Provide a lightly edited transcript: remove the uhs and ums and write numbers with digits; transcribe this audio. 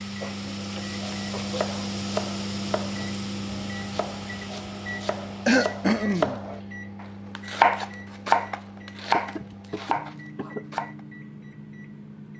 (no speech)